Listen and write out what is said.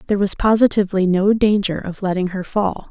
There was positively no danger of letting her fall.